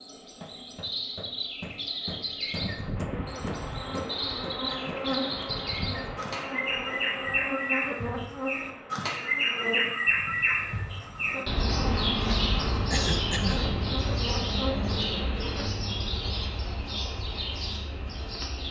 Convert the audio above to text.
(no speech)